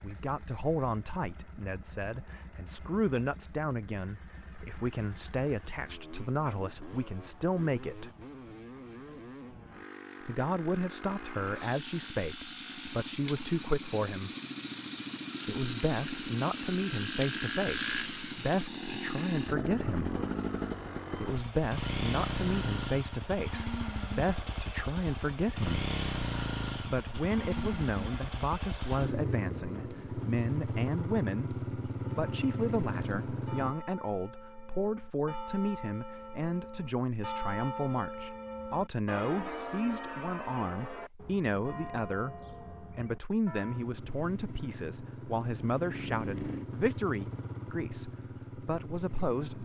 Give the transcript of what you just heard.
"We've got to hold on tight," Ned said, "and screw the nuts down again. If we can stay attached to the Nautilus, we can still make it." The god would have stopped her as she spake, but she was too quick for him. It was best not to meet him face to face, best to try and forget him. It was best not to meet him face to face, best to try and forget him. But when it was known that Bacchus was advancing, men and women, but chiefly the latter, young and old, poured forth to meet him and to join his triumphal march. Autonoe seized one arm, Ino the other, and between them he was torn to pieces, while his mother shouted, "Victory, Greece!" but was opposed